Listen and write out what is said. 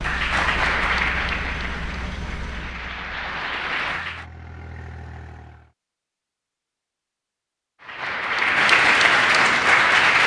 (no speech)